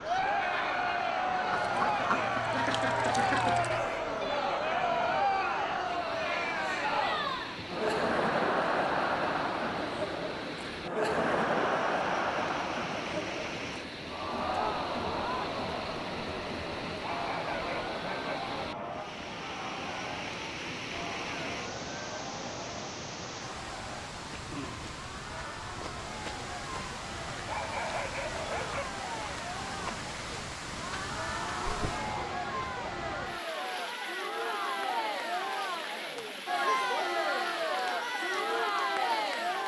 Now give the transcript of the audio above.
(no speech)